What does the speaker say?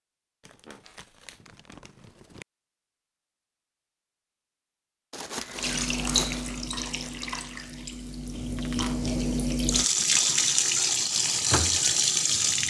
(no speech)